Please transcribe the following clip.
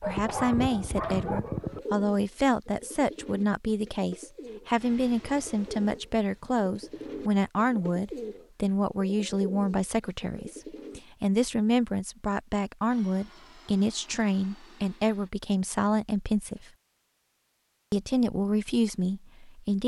"Perhaps I may," said Edward, although he felt that such would not be the case, having been accustomed to much better clothes when at Arnwood than what were usually worn by secretaries. And this remembrance brought back Arnwood in its train, and Edward became silent and pensive. "The attendant will refuse me. Indeed,